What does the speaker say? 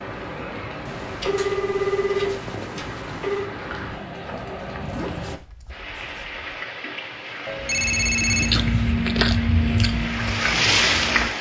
(no speech)